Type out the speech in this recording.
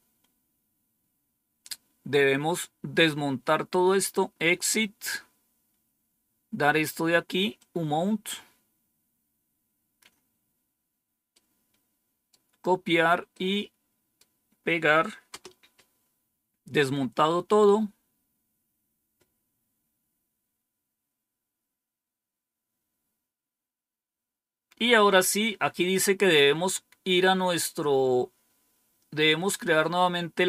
Debemos desmontar todo esto, exit, dar esto de aquí, umount, copiar y pegar, desmontado todo. Y ahora sí, aquí dice que debemos ir a debemos crear nuevamente